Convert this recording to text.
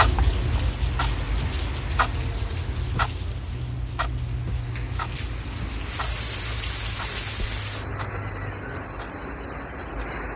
(no speech)